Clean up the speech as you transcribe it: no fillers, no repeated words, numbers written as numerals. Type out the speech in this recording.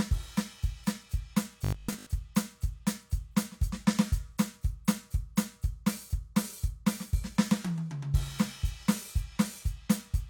(no speech)